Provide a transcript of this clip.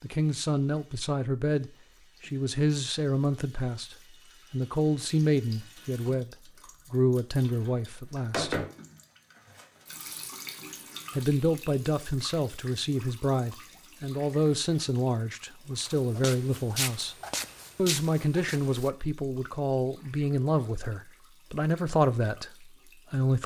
The king's son knelt beside her bed. She was his ere a month had passed, and the cold sea maiden he had wed grew a tender wife at last. Had been built by Duff himself to receive his bride, and although since enlarged, was still a very little house. My condition was what people would call being in love with her, but I never thought of that. I only